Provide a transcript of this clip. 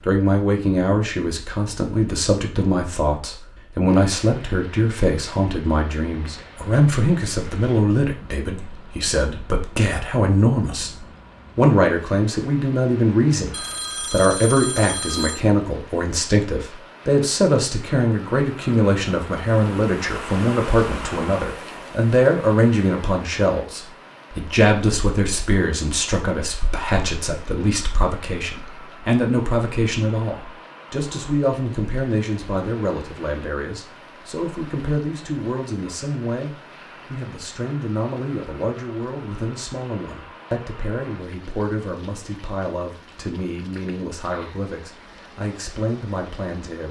During my waking hours, she was constantly the subject of my thoughts, and when I slept, her dear face haunted my dreams. "A Rhamphorhynchus of the Melaleutheria, David," he said, "but gad, how enormous." One writer claims that we do not even reason, that our every act is mechanical or instinctive. They have set us to carrying a great accumulation of Maharan literature from one apartment to another, and there arranging it upon shelves. They jabbed us with their spears and struck at us with the hatchets at the least provocation, and at no provocation at all. Just as we often compare nations by their relative land areas, so if we compare these two worlds in the same way, we have the strange anomaly of a larger world within a smaller one. Back to Perry, where he pored over a musty pile of, to me, meaningless hieroglyphics, I explained my plan to him.